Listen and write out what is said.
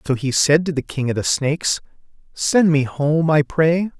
So he said to the king of the snakes, "Send me home, I pray,